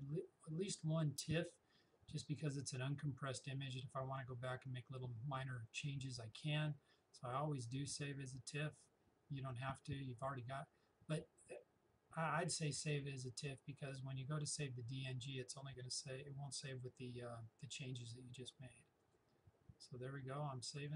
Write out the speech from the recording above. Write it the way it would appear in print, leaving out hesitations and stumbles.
at least one TIFF, just because it's an uncompressed image, and if I want to go back and make little minor changes, I can. So I always do save as a TIFF. You don't have to, you've already got, but I'd say save it as a TIFF, because when you go to save the DNG, it's only going to say, it won't save with the changes that you just made. So there we go, I'm saving.